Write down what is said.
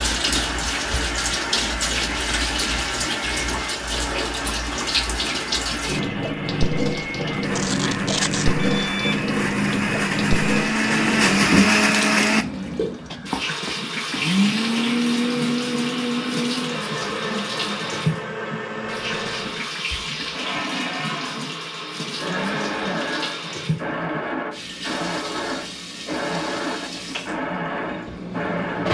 (no speech)